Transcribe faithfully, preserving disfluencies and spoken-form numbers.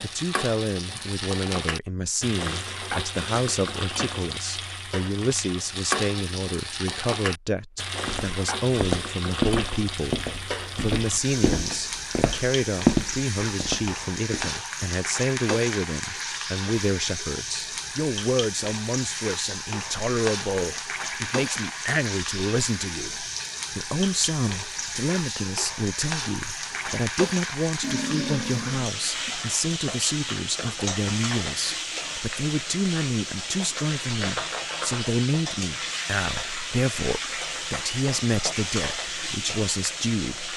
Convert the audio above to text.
The two fell in with one another in Messene, at the house of Orticolus, where Ulysses was staying in order to recover a debt that was owing from the whole people. For the Messenians had carried off three hundred sheep from Ithaca, and had sailed away with them, and with their shepherds. Your words are monstrous and intolerable. It makes me angry to listen to you. Your own son, Telemachus, will tell you that I did not want to frequent your house and sing to the suitors after their meals, but they were too many and too strong for me, so they made me. Now, therefore, that he has met the debt which was his due,